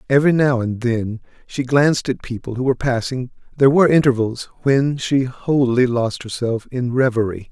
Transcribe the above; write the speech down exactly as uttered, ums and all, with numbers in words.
Every now and then she glanced at people who were passing. There were intervals when she wholly lost herself in reverie.